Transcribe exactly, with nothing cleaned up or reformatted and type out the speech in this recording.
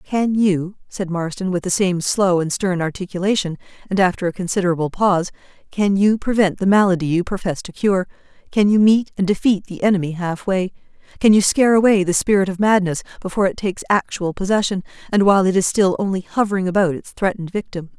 "Can you," said Marston with the same slow and stern articulation, and after a considerable pause, "can you prevent the malady you profess to cure? Can you meet and defeat the enemy halfway? Can you scare away the spirit of madness before it takes actual possession, and while it is still only hovering about its threatened victim?